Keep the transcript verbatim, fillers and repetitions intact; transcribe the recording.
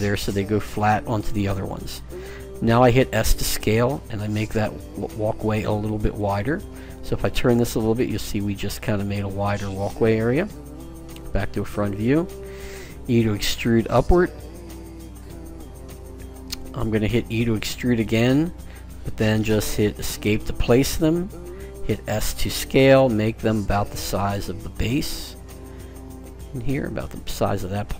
there so they go flat onto the other ones. Now I hit S to scale, and I make that walkway a little bit wider. So if I turn this a little bit, you'll see we just kind of made a wider walkway area. Back to a front view. E to extrude upward. I'm going to hit E to extrude again, but then just hit escape to place them. Hit S to scale, make them about the size of the base. And here, about the size of that